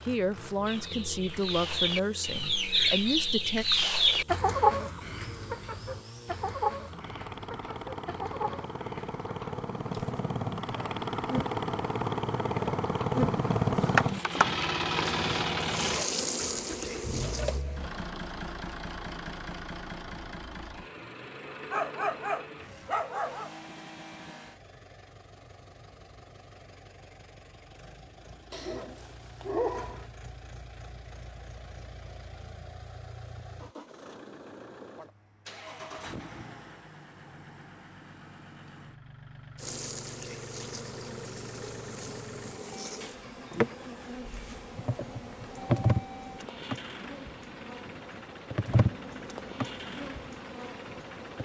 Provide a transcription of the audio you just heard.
Here Florence conceived a love for nursing and used